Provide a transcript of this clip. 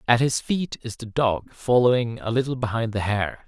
At his feet is the dog, following a little behind the hare.